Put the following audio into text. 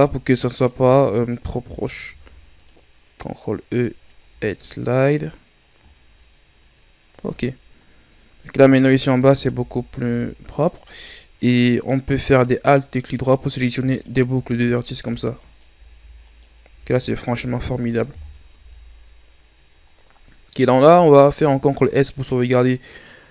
pour que ça ne soit pas trop proche. CTRL E, Edge Slide. Ok. Donc là maintenant ici en bas c'est beaucoup plus propre. Et on peut faire des Alt et clic droit pour sélectionner des boucles de vertices comme ça. Donc là c'est franchement formidable. Ok, donc là on va faire encore CTRL S pour sauvegarder